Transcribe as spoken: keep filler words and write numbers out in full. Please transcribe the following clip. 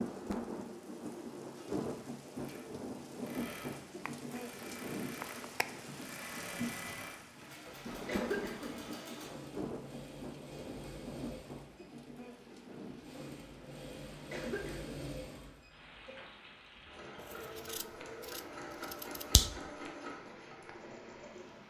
(no speech)